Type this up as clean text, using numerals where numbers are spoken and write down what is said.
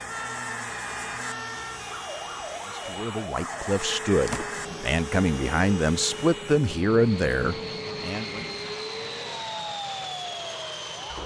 Where the White Cliff stood. Man coming behind them split them here and there,